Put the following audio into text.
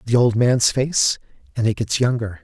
the old man's face, and it gets younger.